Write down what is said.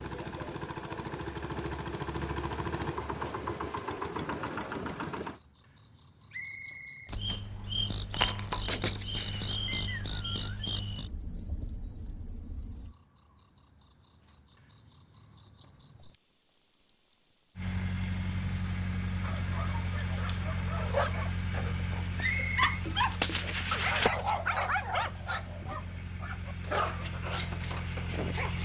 (no speech)